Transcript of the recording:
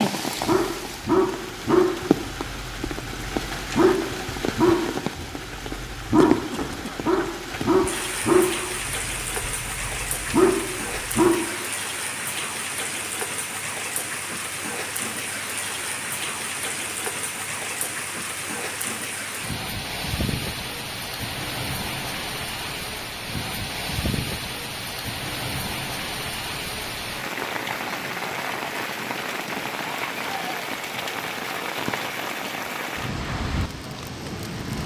(no speech)